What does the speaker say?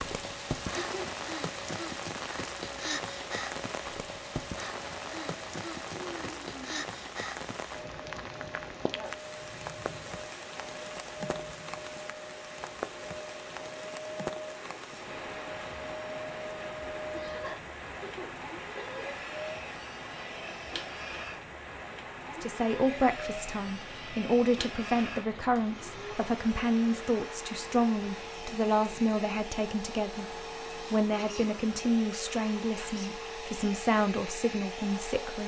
To say all breakfast time in order to prevent the recurrence of her companion's thoughts too strongly to the last meal they had taken together, when there had been a continual strained listening for some sound or signal from the sick room.